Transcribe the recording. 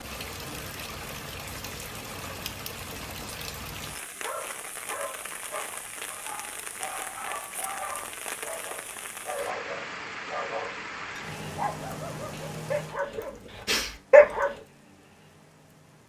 (no speech)